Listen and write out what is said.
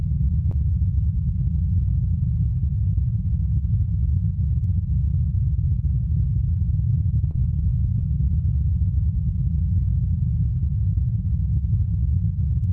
(no speech)